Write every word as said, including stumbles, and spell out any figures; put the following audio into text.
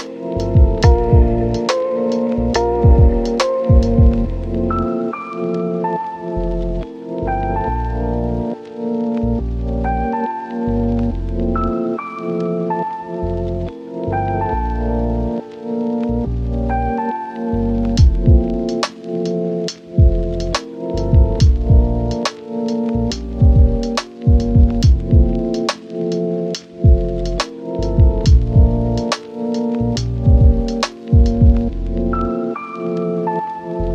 (no speech)